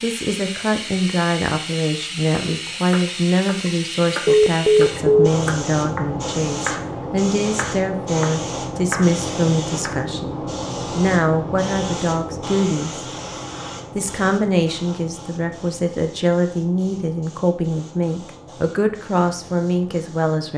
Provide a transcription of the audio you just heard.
This is a cut-and-dried operation that requires none of the resourceful tactics of man and dog in the chase, and is, therefore, dismissed from the discussion. Now, what are the dog's duties? This combination gives the requisite agility needed in coping with mink, a good cross for mink as well as